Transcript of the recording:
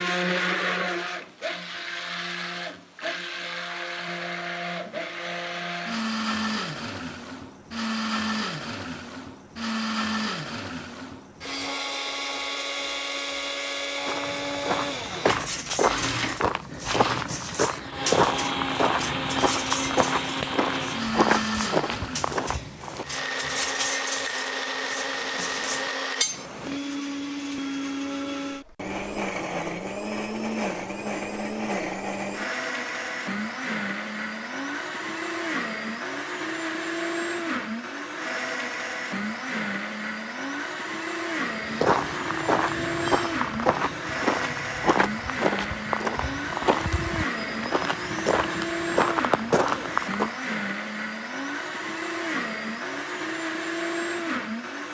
(no speech)